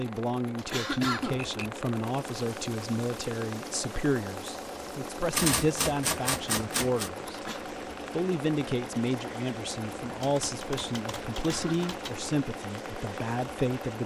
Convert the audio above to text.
belonging to a communication from an officer to his military superiors, expressing dissatisfaction with orders, fully vindicates Major Anderson from all suspicion of complicity or sympathy with the bad faith of the